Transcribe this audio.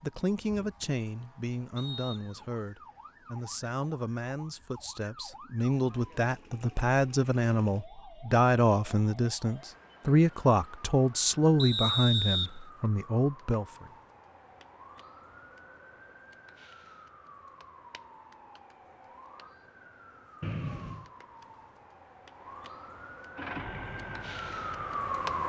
The clinking of a chain being undone was heard, and the sound of a man's footsteps, mingled with that of the pads of an animal, died off in the distance. 3 o'clock tolled slowly behind him from the old belfry.